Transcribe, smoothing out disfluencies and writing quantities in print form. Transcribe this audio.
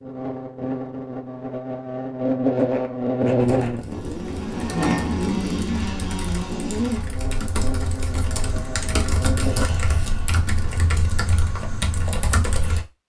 (no speech)